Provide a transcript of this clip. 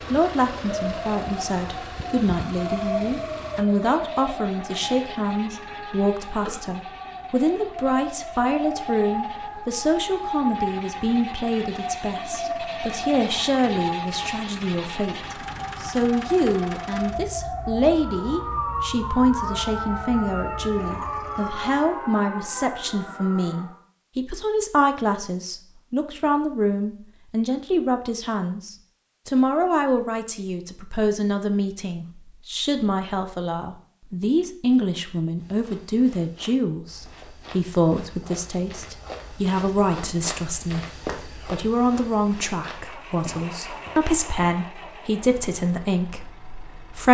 Lord Lackington quietly said, "Good night, Lady Henry," and without offering to shake hands, walked past her. Within the bright, firelit room the social comedy was being played at its best. But here surely was tragedy or fate. "So you and this lady," she pointed a shaking finger at Julie, "have held my reception for me." He put on his eyeglasses, looked round the room, and gently rubbed his hands. "Tomorrow I will write to you to propose another meeting, should my health allow." "These Englishwomen overdo their jewels," he thought with distaste. "You have a right to distrust me, but you are on the wrong track, Wattles." Up his pen, he dipped it in the ink.